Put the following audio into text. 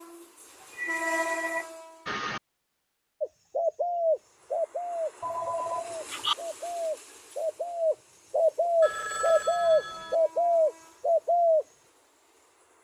(no speech)